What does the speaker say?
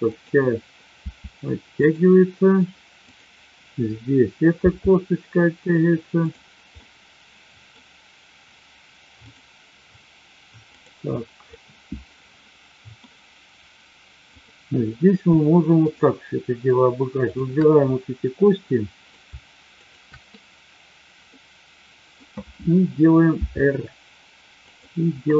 Сейчас оттягивается. Здесь эта косточка оттягивается. Так. Здесь мы можем вот так все это дело обыграть. Выбираем вот эти кости. И делаем R.